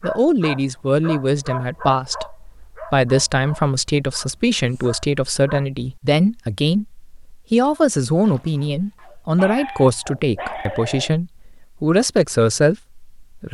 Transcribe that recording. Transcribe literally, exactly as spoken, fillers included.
The old lady's worldly wisdom had passed, by this time from a state of suspicion to a state of certainty. Then, again, he offers his own opinion on the right course to take. A position who respects herself,